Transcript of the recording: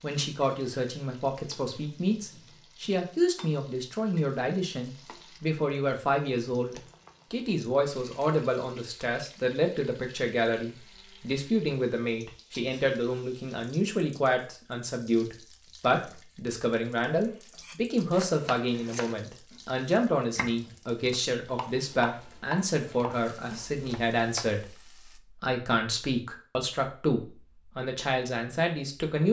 When she caught you searching my pockets for sweetmeats, she accused me of destroying your digestion before you were 5 years old. Kitty's voice was audible on the stairs that led to the picture gallery. Disputing with the maid, she entered the room looking unusually quiet and subdued. But, discovering Randall, became herself again in a moment, and jumped on his knee, a gesture of despair answered for her as Sydney had answered. I can't speak. All struck too, and the child's anxieties took a new